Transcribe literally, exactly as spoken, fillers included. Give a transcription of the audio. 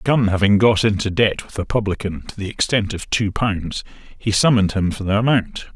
Gunn having got into debt with the publican to the extent of two pounds, he summoned him for the amount.